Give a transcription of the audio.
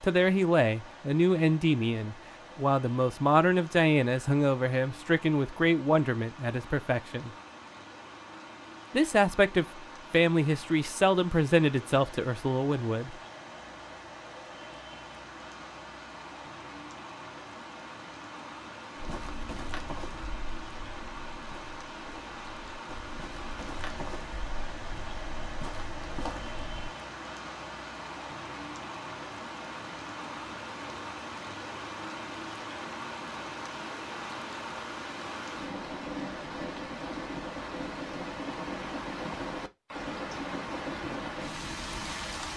For there he lay, a new Endymion, while the most modern of Dianas hung over him, stricken with great wonderment at his perfection. This aspect of family history seldom presented itself to Ursula Winwood.